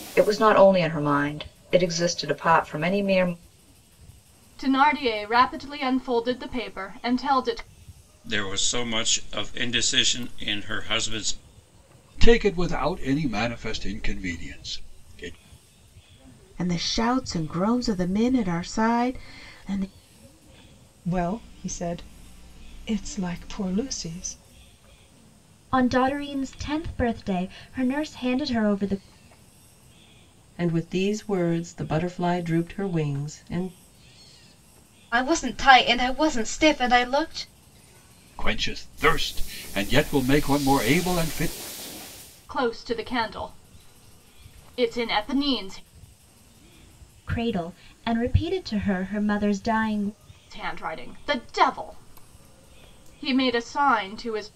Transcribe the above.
It was not only in her mind. It existed apart from any mere... Thénardier rapidly unfolded the paper and held it. There was so much of indecision in her husband's... Take it without any manifest inconvenience. And the shouts and groans of the men at our side, and... Well, he said, it's like poor Lucy's. On Dotterine's 10th birthday, her nurse handed her over the... And with these words, the butterfly drooped her wings, and... I wasn't tight, and I wasn't stiff, and I looked... Quencheth thirst, and yet will make one more able and fit... Close to the candle. It's in Éponine's cradle, and repeated to her her mother's dying... handwriting. The devil! He made a sign to his...